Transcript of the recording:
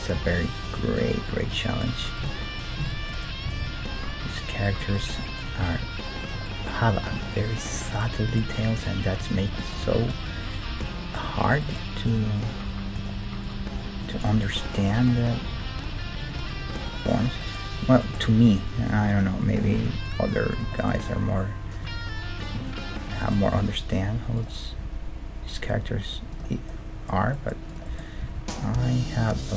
It's a very great challenge. These characters have a very subtle details, and that's makes it so hard to understand the forms. Well, to me, I don't know, maybe other guys are have more understand how these characters are, but I have